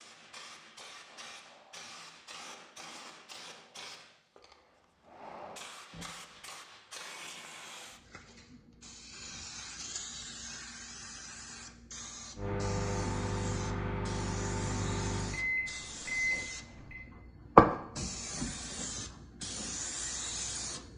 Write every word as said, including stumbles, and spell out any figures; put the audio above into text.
(no speech)